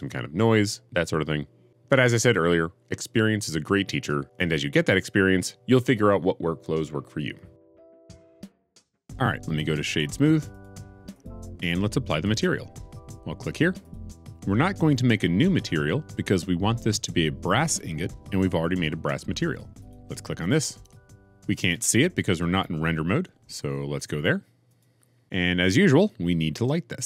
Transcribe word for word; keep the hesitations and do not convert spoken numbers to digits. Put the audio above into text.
some kind of noise, that sort of thing. But as I said earlier, experience is a great teacher, and as you get that experience, you'll figure out what workflows work for you. All right, let me go to Shade Smooth, and let's apply the material. I'll click here. We're not going to make a new material because we want this to be a brass ingot, and we've already made a brass material. Let's click on this. We can't see it because we're not in render mode, so let's go there. And as usual, we need to light this.